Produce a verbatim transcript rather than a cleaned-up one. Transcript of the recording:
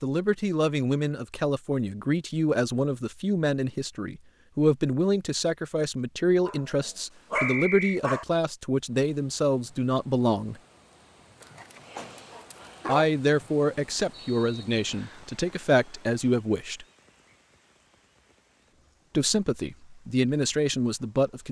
The liberty-loving women of California greet you as one of the few men in history who have been willing to sacrifice material interests for the liberty of a class to which they themselves do not belong. I, therefore, accept your resignation to take effect as you have wished. To sympathy, the administration was the butt of